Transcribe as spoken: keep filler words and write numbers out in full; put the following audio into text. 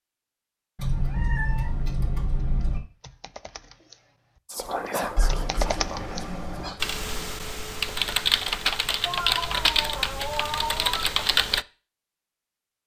(no speech)